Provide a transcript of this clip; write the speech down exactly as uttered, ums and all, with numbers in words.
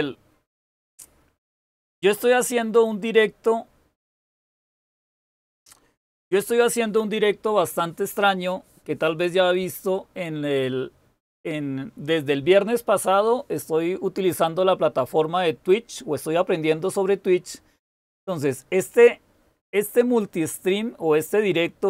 Yo estoy haciendo un directo. Yo estoy haciendo un directo bastante extraño que tal vez ya he visto en el, en, desde el viernes pasado. Estoy utilizando la plataforma de Twitch o estoy aprendiendo sobre Twitch. Entonces, este, este multistream o este directo